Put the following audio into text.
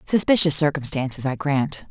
Suspicious circumstances, I grant.